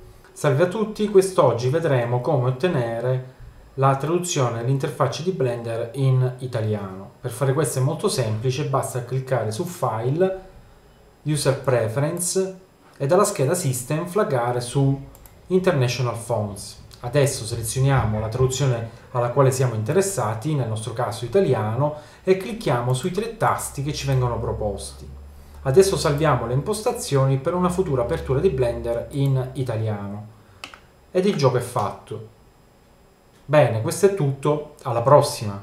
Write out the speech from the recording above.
Salve a tutti, quest'oggi vedremo come ottenere la traduzione dell'interfaccia di Blender in italiano. Per fare questo è molto semplice, basta cliccare su File, User Preference e dalla scheda System flaggare su International Fonts. Adesso selezioniamo la traduzione alla quale siamo interessati, nel nostro caso italiano, e clicchiamo sui 3 tasti che ci vengono proposti. Adesso salviamo le impostazioni per una futura apertura di Blender in italiano. Ed il gioco è fatto. Bene, questo è tutto, alla prossima!